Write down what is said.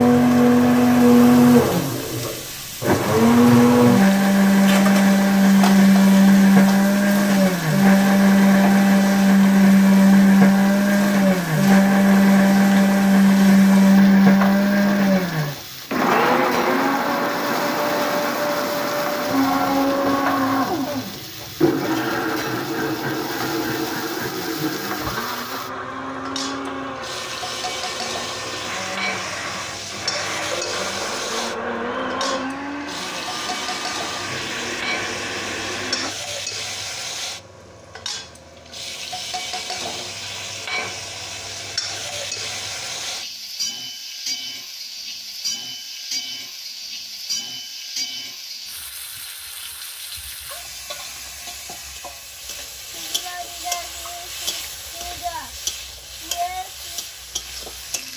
(no speech)